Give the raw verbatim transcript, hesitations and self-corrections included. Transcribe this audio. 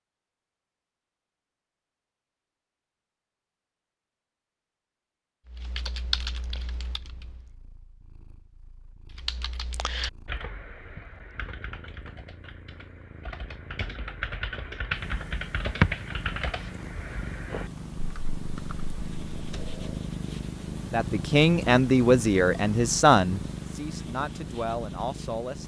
That the king and the wazir and his son ceased not to dwell in all solace